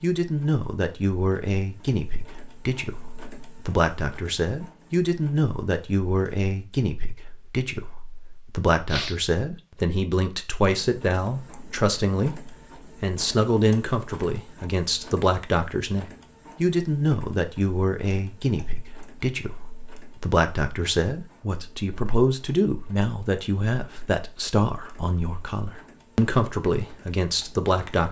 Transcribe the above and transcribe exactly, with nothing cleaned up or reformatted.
You didn't know that you were a guinea pig, did you? The Black Doctor said. You didn't know that you were a guinea pig, did you? The Black Doctor said. Then he blinked twice at Dal, trustingly, and snuggled in comfortably against the Black Doctor's neck. You didn't know that you were a guinea pig, did you? The Black Doctor said. What do you propose to do now that you have that star on your collar? Uncomfortably against the Black Doctor.